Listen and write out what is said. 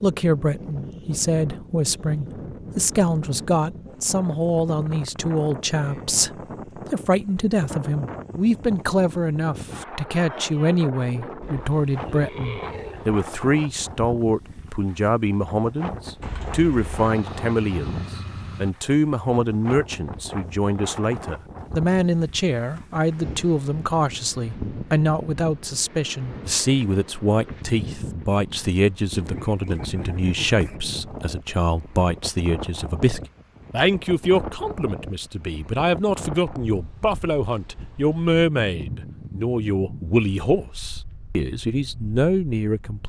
"Look here, Britton," he said, whispering. "The scoundrel's got some hold on these two old chaps. They're frightened to death of him." "We've been clever enough to catch you anyway," retorted Britton. There were 3 stalwart Punjabi Mohammedans, 2 refined Tamilians, and 2 Mohammedan merchants who joined us later. The man in the chair eyed the 2 of them cautiously, and not without suspicion. The sea with its white teeth bites the edges of the continents into new shapes, as a child bites the edges of a biscuit. "Thank you for your compliment, Mr. B, but I have not forgotten your buffalo hunt, your mermaid, nor your woolly horse." It is no nearer complete